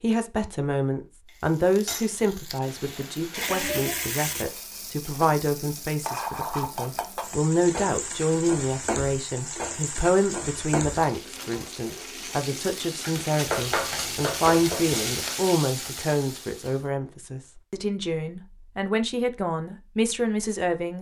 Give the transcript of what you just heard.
He has better moments, and those who sympathise with the Duke of Westminster's efforts to provide open spaces for the people will no doubt join in the aspiration. His poem Between the Banks, for instance, has a touch of sincerity and fine feeling that almost atones for its overemphasis. In June, and when she had gone, Mr. and Mrs. Irving